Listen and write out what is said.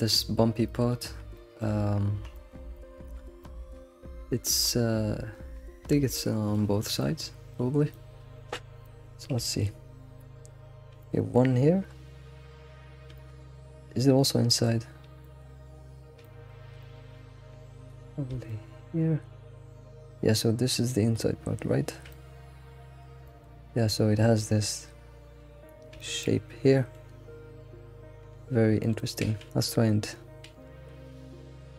this bumpy part. It's I think it's on both sides probably. So let's see. Okay, one here. Is it also inside? Probably here. Yeah, so this is the inside part, right? Yeah, so it has this shape here. Very interesting. Let's try and